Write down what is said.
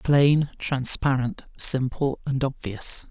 Plain, transparent, simple and obvious.